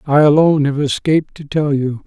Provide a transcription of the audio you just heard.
I alone have escaped to tell you.